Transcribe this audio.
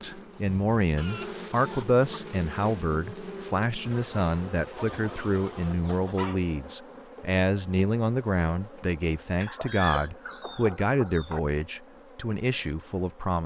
In Morion, arquebus and halberd flashed in the sun that flickered through innumerable leagues, as, kneeling on the ground, they gave thanks to God, who had guided their voyage to an issue full of promise.